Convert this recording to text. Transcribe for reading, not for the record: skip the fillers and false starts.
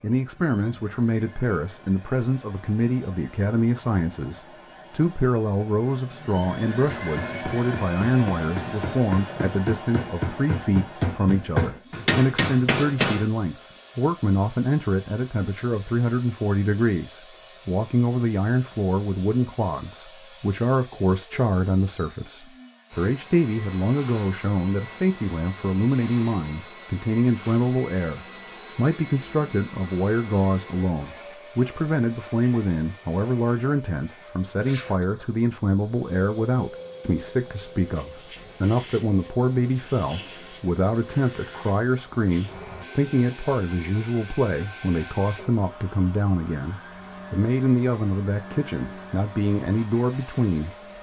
In the experiments which were made at Paris, in the presence of a committee of the Academy of Sciences, 2 parallel rows of straw and brushwood supported by iron wires were formed at the distance of 3 feet from each other, and extended 30 feet in length. Workmen often enter it at a temperature of 340 degrees, walking over the iron floor with wooden clogs, which are of course charred on the surface. Sir H. Davy had long ago shown that a safety lamp for illuminating mines, containing inflammable air, might be constructed of wire gauze alone, which prevented the flame within, however large or intense, from setting fire to the inflammable air without. It made me sick to speak of, enough that when the poor baby fell, without attempt at cry or scream, thinking it part of his usual play when they tossed him up to come down again, the maid in the oven of the back kitchen, not being any door between,